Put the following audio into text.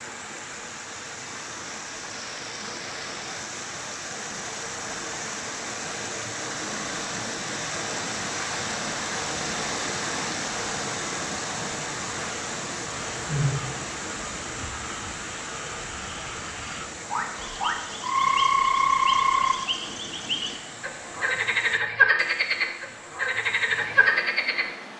(no speech)